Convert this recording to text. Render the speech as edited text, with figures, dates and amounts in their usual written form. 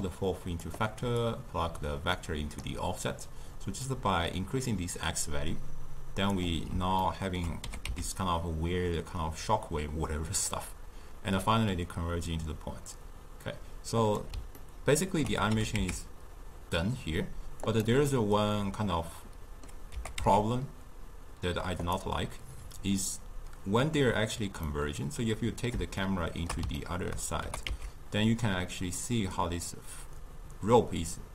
the fourth into factor, plug the vector into the offset. So just by increasing this x value, then we now having this kind of weird kind of shockwave whatever stuff, and then finally they converge into the point. Okay, so basically the animation is done here, but there is one kind of problem that I do not like, is when they're actually converging. So if you take the camera into the other side, then you can actually see how this rope is